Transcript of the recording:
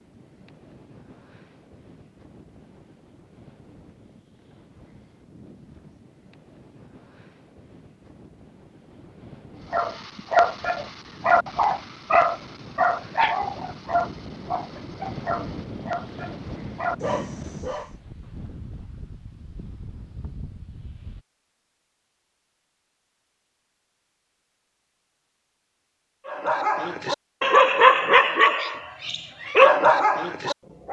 (no speech)